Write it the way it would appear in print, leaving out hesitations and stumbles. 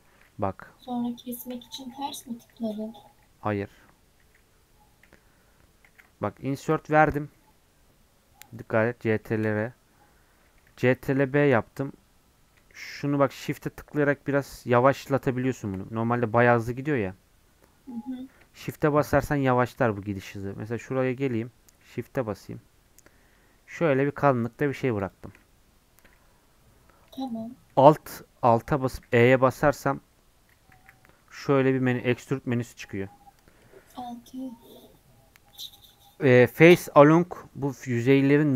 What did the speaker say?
Bak. Sonra kesmek için ters mi tıkladın? Hayır. Bak insert verdim. Dikkat et CTRL. CTRL B yaptım. Şunu bak shift'e tıklayarak biraz yavaşlatabiliyorsun bunu. Normalde bayağı hızlı gidiyor ya. Shift'e basarsan yavaşlar bu gidiş hızı. Mesela şuraya geleyim. Shift'e basayım. Şöyle bir kalınlıkta bir şey bıraktım. Tamam. Alt'a basıp E'ye basarsam şöyle bir menü, extrude menüsü çıkıyor. Face along bu yüzeylerin